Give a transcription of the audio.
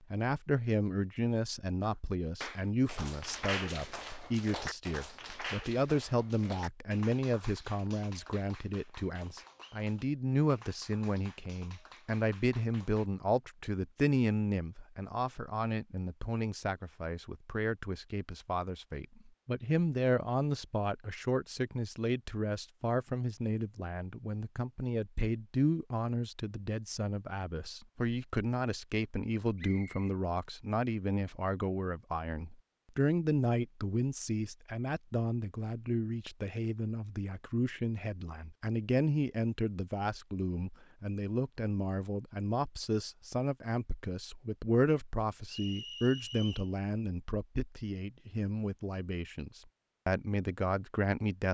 and after him Erginus and Nauplius and Euphemus started up, eager to steer. But the others held them back, and many of his comrades granted it to Anselm. I indeed knew of the sin when he came, and I bid him build an altar to the Thynian nymph, and offer on it an atoning sacrifice with prayer to escape his father's fate. But him there on the spot a short sickness laid to rest far from his native land, when the company had paid due honours to the dead son of Abas. For ye could not escape an evil doom from the rocks, not even if Argo were of iron. During the night the wind ceased, and at dawn they gladly reached the haven of the Acherusian headland. And again he entered the vast gloom, and they looked and marvelled, and Mopsus, son of Ampycus, with word of prophecy, urged them to land and propitiate him with libations. That may the gods grant me death